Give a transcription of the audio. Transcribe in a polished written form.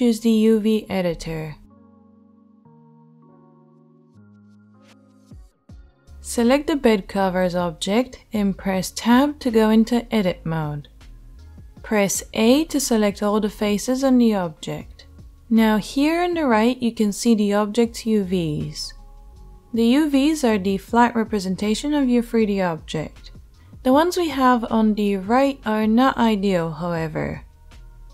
Choose the UV editor. Select the bed covers object and press Tab to go into edit mode. Press A to select all the faces on the object. Now here on the right you can see the object's UVs. The UVs are the flat representation of your 3D object. The ones we have on the right are not ideal, however.